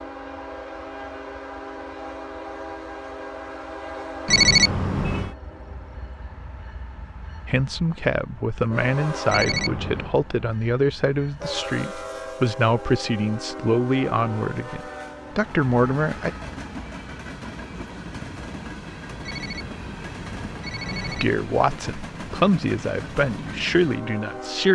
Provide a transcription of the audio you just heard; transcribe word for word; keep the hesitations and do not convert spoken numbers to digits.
Handsome cab with a man inside, which had halted on the other side of the street, was now proceeding slowly onward again. Doctor Mortimer, I... Dear Watson, clumsy as I have been, you surely do not seriously